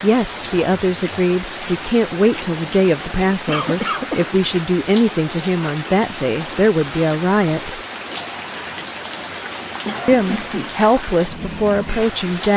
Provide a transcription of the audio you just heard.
Yes, the others agreed. We can't wait till the day of the Passover. If we should do anything to him on that day, there would be a riot. Jim, helpless before approaching death,